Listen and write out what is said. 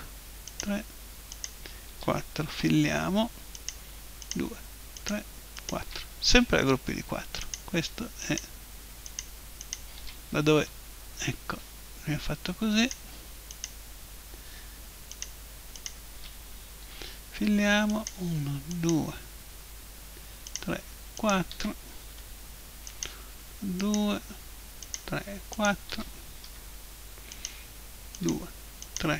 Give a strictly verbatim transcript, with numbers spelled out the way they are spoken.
tre, quattro, filliamo, due, tre, quattro, sempre a gruppi di quattro. Questo è da dove, ecco, mi ha fatto così, filliamo, uno, due, tre, quattro, due, tre, quattro, due, tre,